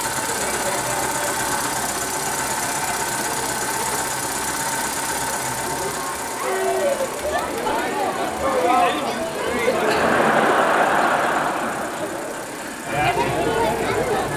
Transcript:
(no speech)